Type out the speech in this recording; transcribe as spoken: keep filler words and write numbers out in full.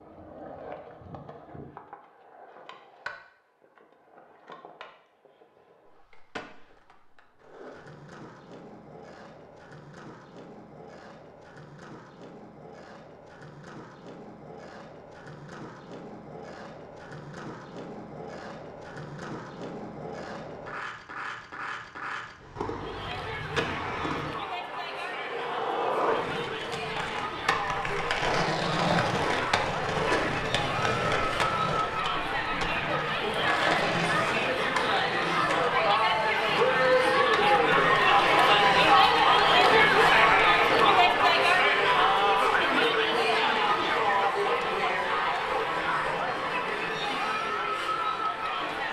(no speech)